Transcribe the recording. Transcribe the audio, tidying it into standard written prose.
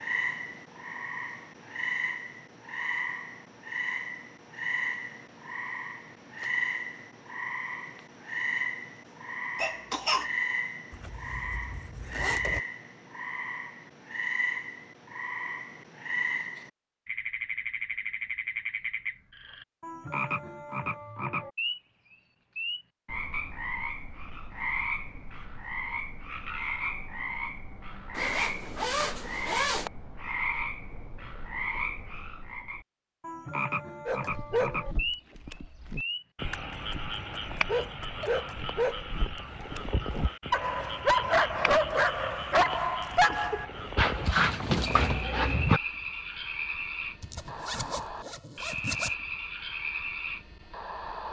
(no speech)